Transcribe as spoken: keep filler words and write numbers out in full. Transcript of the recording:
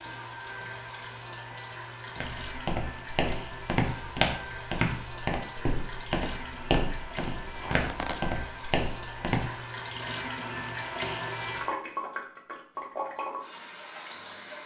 (no speech)